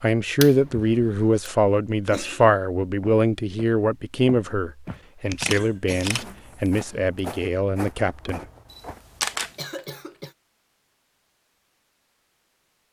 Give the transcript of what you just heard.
I am sure that the reader who has followed me thus far will be willing to hear what became of her, and Sailor Ben, and Miss Abigail, and the captain.